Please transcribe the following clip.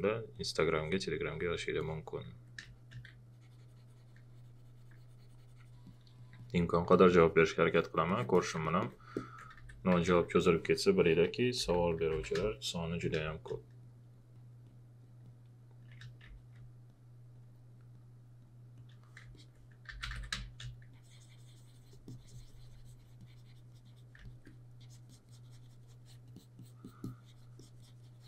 Instagramga, Telegramga yozishinglar mumkin. Imkon qadar javob berishga harakat qilaman. Ko'rishim bilan javob cho'zilib ketsa, bilinglarki, savol beruvchilar soni juda ham ko'p.